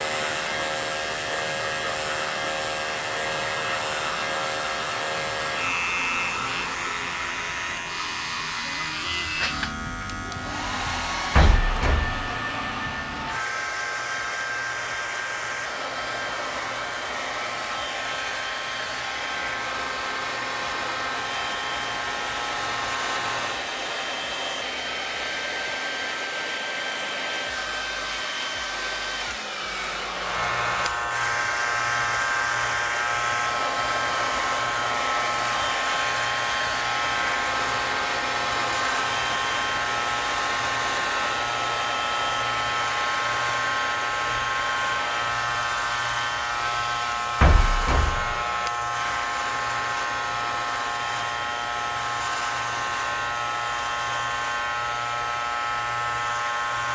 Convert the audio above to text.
(no speech)